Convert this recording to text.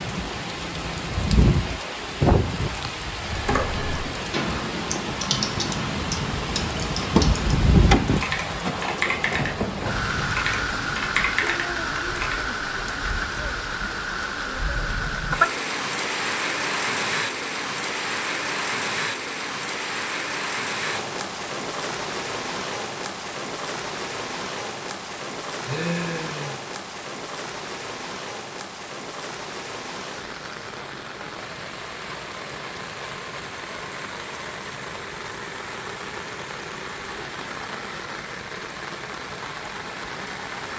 (no speech)